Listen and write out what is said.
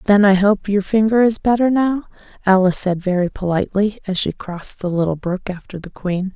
"Then I hope your finger is better now," Alice said very politely as she crossed the little brook after the Queen.